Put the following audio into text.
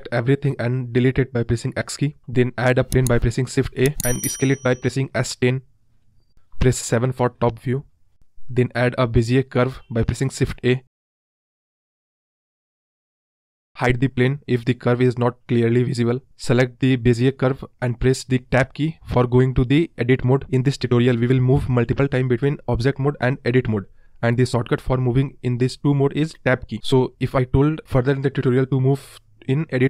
everything and delete it by pressing X key. Then add a plane by pressing Shift A and scale it by pressing S10. Press 7 for top view. Then add a Bezier curve by pressing Shift A. Hide the plane if the curve is not clearly visible. Select the Bezier curve and press the Tab key for going to the edit mode. In this tutorial, we will move multiple times between object mode and edit mode. And the shortcut for moving in this two mode is Tab key. So if I told further in the tutorial to move in edit